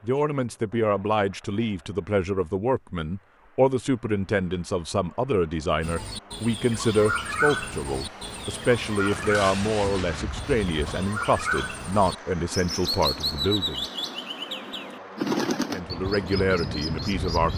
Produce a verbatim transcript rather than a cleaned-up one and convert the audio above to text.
the ornaments that we are obliged to leave to the pleasure of the workman or the superintendence of some other designer, we consider sculptural, especially if they are more or less extraneous and encrusted, not an essential part of the building. Mental irregularity in a piece of art